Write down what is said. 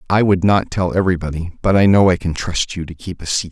I would not tell everybody, but I know I can trust you to keep a secret.